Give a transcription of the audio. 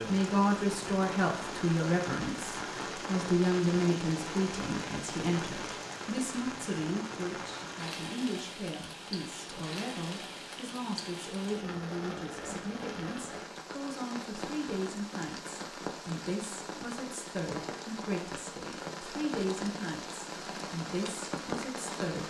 May God restore health to your reverence, was the young Dominican's greeting as he entered. This Matsuri, which, like an English fair, feast, or revel, has lost its original religious significance, goes on for 3 days and nights, and this was its third and greatest day. 3 days and nights, and this was its third